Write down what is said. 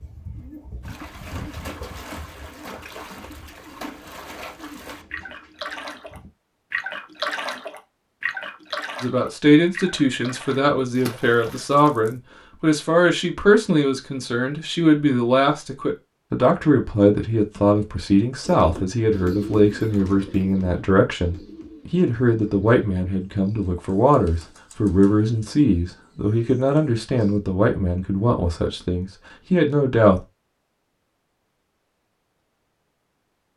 About state institutions, for that was the affair of the sovereign, but as far as she personally was concerned, she would be the last to quit. The doctor replied that he had thought of proceeding south, as he had heard of lakes and rivers being in that direction. He had heard that the white man had come to look for waters, for rivers and seas. Though he could not understand what the white man could want with such things, he had no doubt